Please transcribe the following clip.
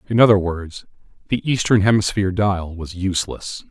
In other words, the Eastern Hemisphere dial was useless.